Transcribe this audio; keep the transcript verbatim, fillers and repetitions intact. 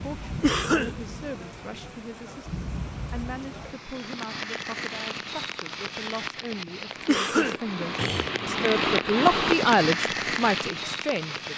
Fortunately, his servants rushed to his assistance, and managed to pull him out of the crocodile's clutches with the loss only of two of his fingers. Disturbed with lofty eyelids, mighty exchange